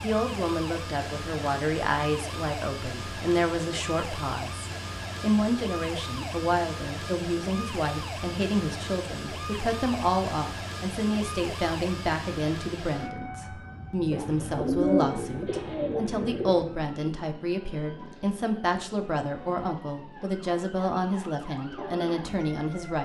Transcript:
The old woman looked up with her watery eyes wide open, and there was a short pause. In one generation, a wilder, still using his wife and hating his children, would cut them all off and send the estate founding back again to the Brandons, amuse themselves with a lawsuit, until the old Brandon type reappeared in some bachelor brother or uncle with a Jezebel on his left hand and an attorney on his right.